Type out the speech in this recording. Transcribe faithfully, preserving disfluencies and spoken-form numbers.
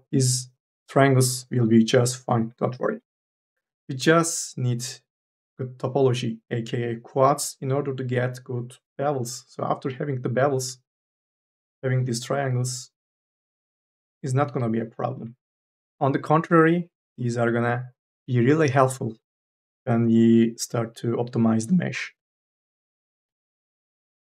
these triangles will be just fine, don't worry. We just need good topology, aka quads, in order to get good bevels. So after having the bevels, having these triangles is not going to be a problem. On the contrary, these are going to be really helpful when we start to optimize the mesh.